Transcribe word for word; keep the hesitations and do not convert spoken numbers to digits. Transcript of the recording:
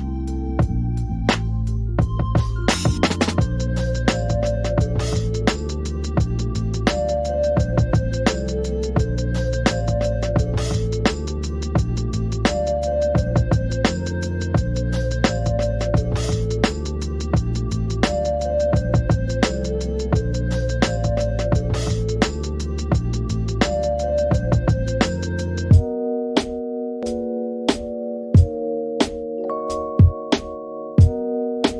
(no speech)